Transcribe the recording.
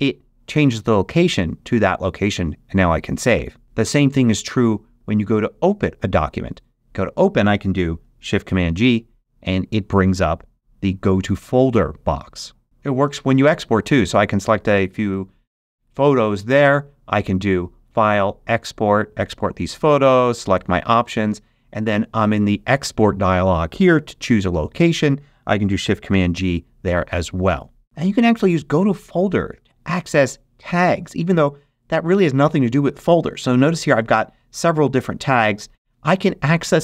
it changes the location to that location, and now I can save. The same thing is true when you go to open a document. Go to open, I can do Shift-Command-G, and it brings up the Go to Folder box. It works when you export too, so I can select a few photos there. I can do File, Export, export these photos, select my options, and then I'm in the Export dialog here to choose a location. I can do Shift-Command-G there as well. And you can actually use Go to Folder to access tags, even though that really has nothing to do with folders. So notice here I've got several different tags. I can access